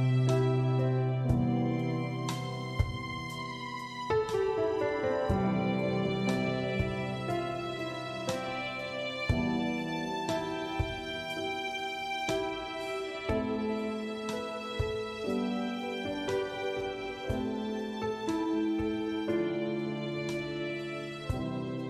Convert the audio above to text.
(no speech)